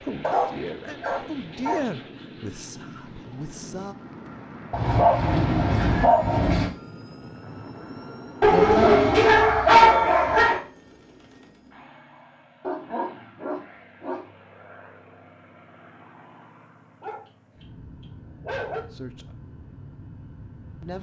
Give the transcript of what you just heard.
Oh dear, and oh dear, with sigh. Search.